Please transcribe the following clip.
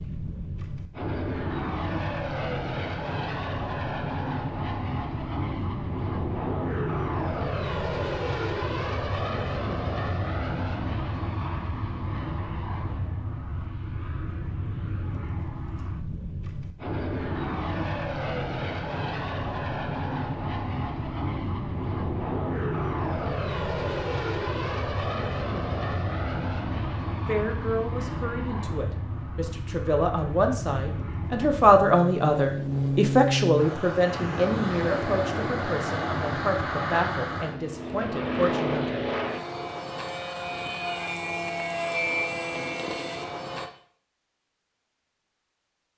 Fair girl was hurried into it, Mr. Travilla on one side, and her father on the other, effectually preventing any near approach to her person on the part of the baffled and disappointed fortune hunter.